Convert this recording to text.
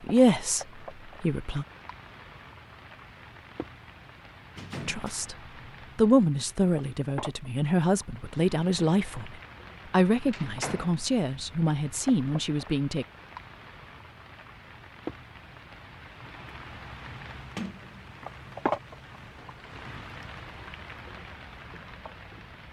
"Yes," he replied. Trust. The woman is thoroughly devoted to me, and her husband would lay down his life for me. I recognized the concierge whom I had seen when she was being taken.